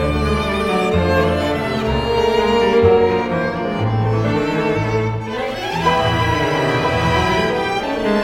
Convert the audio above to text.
(no speech)